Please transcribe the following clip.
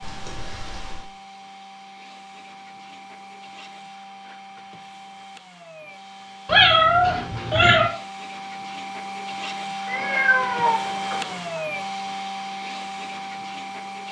(no speech)